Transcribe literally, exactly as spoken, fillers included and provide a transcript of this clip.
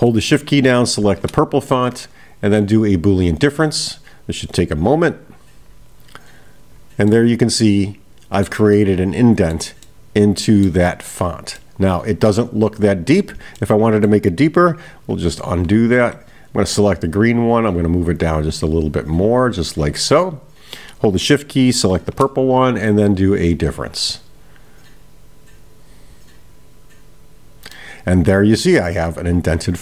Hold the Shift key down, select the purple font, and then do a Boolean difference. This should take a moment. And there you can see I've created an indent into that font. Now, it doesn't look that deep. If I wanted to make it deeper, we'll just undo that. I'm going to select the green one. I'm going to move it down just a little bit more, just like so. Hold the Shift key, select the purple one, and then do a difference. And there you see I have an indented